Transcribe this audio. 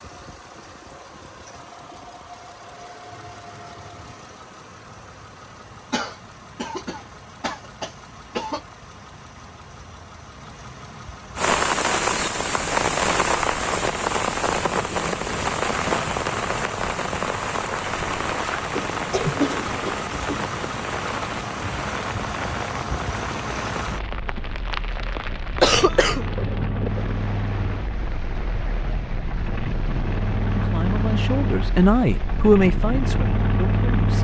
Climb on my shoulders, and I, who am a fine swimmer, will carry you